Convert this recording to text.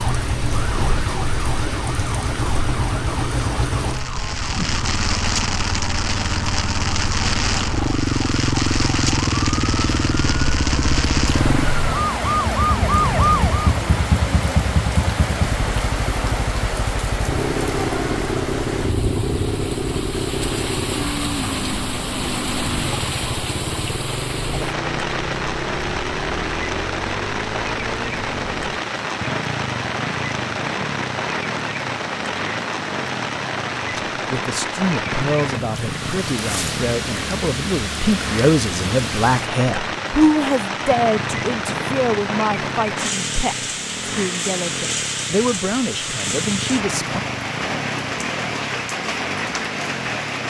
With the string of pearls about her pretty round throat and a couple of little pink roses in her black hair. Who has dared to interfere with my fighting pet? Screamed Yellowface. They were brownish colored, and she was spotted.